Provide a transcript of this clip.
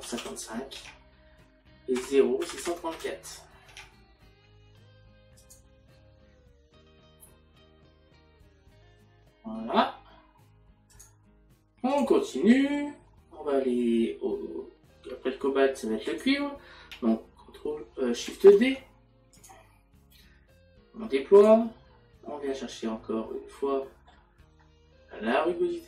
55 et 0 634. Voilà. On continue. On va aller au... Après le cobalt, ça va être le cuivre. Donc, CTRL SHIFT D. On déploie. On vient chercher encore une fois la rugosité